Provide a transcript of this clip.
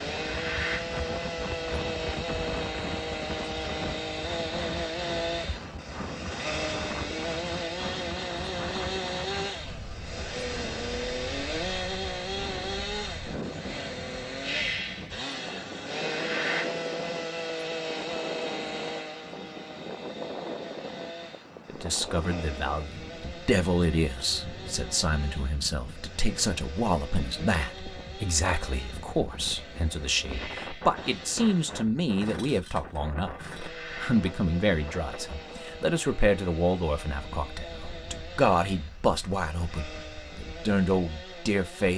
Discovered the value. The devil it is, said Simon to himself, to take such a walloping as that. Exactly, of course, answered the shade. But it seems to me that we have talked long enough. I'm becoming very drowsy. Let us repair to the Waldorf and have a cocktail. To God, he'd bust wide open. The darned old deer-faced